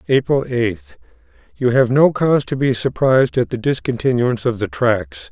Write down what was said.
April 8th. You have no cause to be surprised at the discontinuance of the tracks.